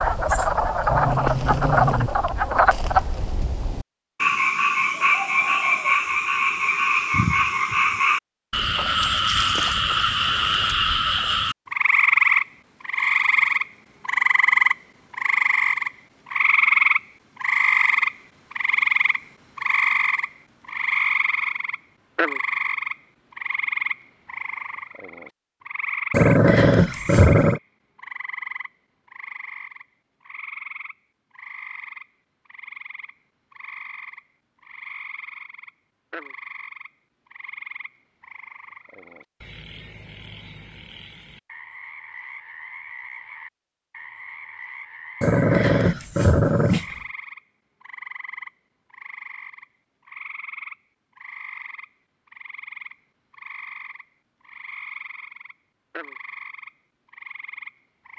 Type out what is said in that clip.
(no speech)